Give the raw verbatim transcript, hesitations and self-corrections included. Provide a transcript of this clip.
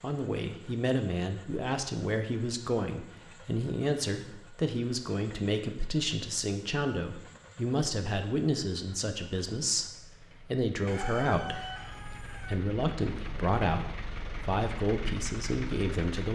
On the way, he met a man who asked him where he was going, and he answered that he was going to make a petition to Singh Chando. "You must have had witnesses in such a business." And they drove her out, and reluctantly brought out five gold pieces and gave them to the